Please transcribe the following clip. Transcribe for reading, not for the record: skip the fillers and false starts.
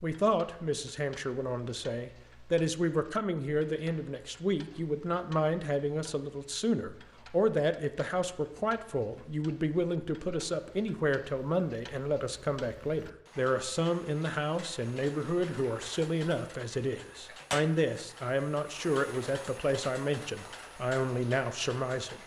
We thought, Mrs. Hampshire went on to say, that as we were coming here the end of next week, you would not mind having us a little sooner, or that if the house were quite full, you would be willing to put us up anywhere till Monday and let us come back later. There are some in the house and neighborhood who are silly enough as it is. Mind this, I am not sure it was at the place I mentioned. I only now surmise it.